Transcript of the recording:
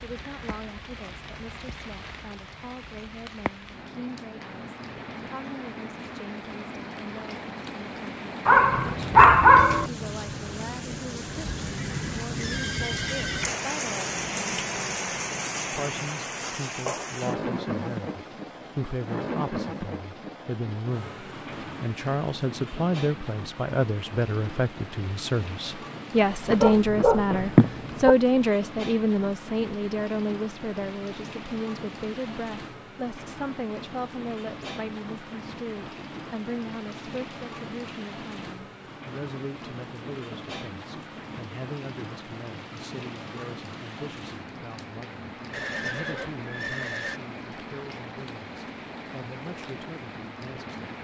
It was not long after this that Mr. Smith found a tall, gray-haired man with keen gray eyes talking with Mrs. Jane Kingston and Nellie Kingston in Company House on the street. "He's a likely lad if he's a Christian, more than these folks is. Bible all the time," said he. Parsons, Cooper, Loftus, and Hannibal, who favored the opposite party, had been removed, and Charles had supplied their place by others better affected to his service. Yes, a dangerous matter, so dangerous that even the most saintly dared only whisper their religious opinions with bated breath, lest something which fell from their lips might be misconstrued, and bring down a swift retribution upon them. Resolute to make a vigorous defense, and having under his command a city and garrison ambitiously bound in London, and hitherto maintaining the siege with courage and diligence, and had much retarded the advances of the